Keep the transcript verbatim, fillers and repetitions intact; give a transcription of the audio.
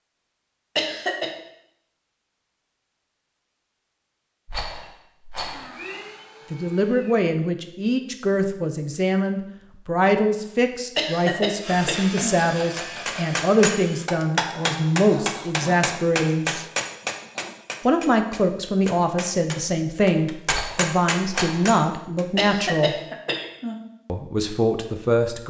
The deliberate way in which each girth was examined, bridles fixed, rifles fastened to saddles, and other things done, was most exasperating. One of my clerks from the office said the same thing. The vines did not look natural. Was fought the first